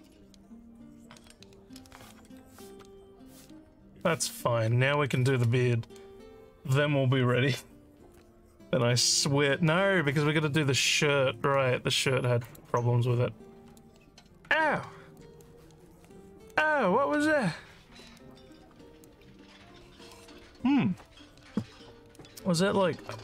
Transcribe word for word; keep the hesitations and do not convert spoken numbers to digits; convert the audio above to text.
That's fine. Now we can do the beard. Then we'll be ready. And I swear... No, because we got to do the shirt. Right, the shirt had problems with it. Ow! Oh, what was that? Hmm. Was that like...